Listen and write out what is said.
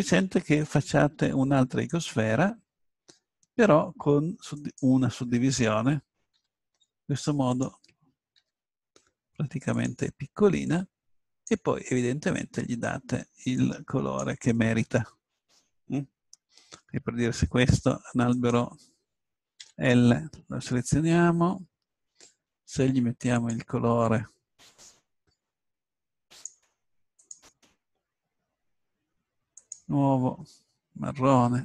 sufficiente che facciate un'altra icosfera, però con una suddivisione, in questo modo praticamente piccolina, e poi evidentemente gli date il colore che merita. E per dire, se questo è un albero L, lo selezioniamo, se gli mettiamo il colore nuovo, marrone,